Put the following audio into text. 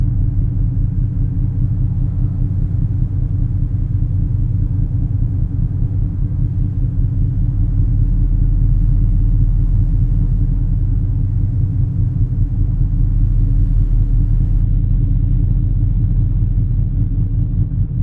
(no speech)